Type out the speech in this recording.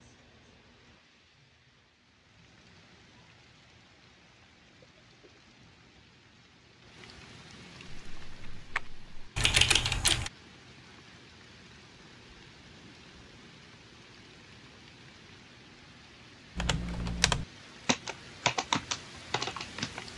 (no speech)